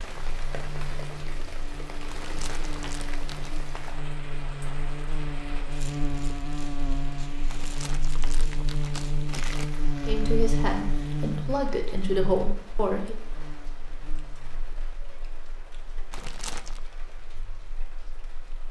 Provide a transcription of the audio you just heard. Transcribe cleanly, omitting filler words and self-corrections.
Into his hand and plugged it into the hole for it.